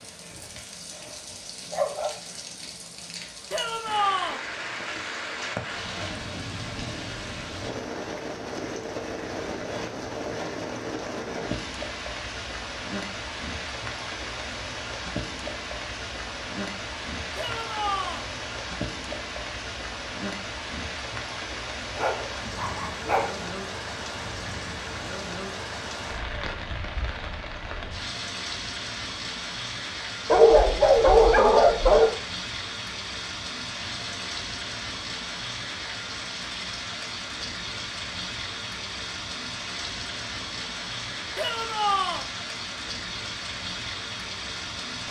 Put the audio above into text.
(no speech)